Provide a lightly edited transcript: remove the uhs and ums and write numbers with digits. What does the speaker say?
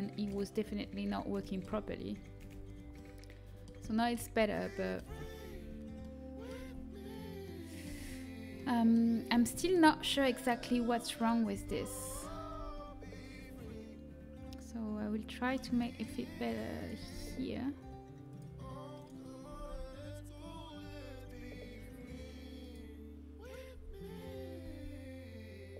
it was definitely not working properly. So now it's better, but I'm still not sure exactly what's wrong with this. So I will try to make it fit better here.